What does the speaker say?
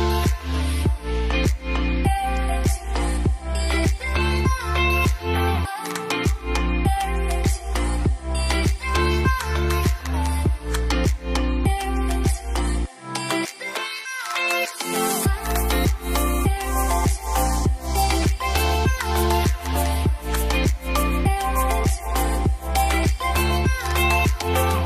(no speech)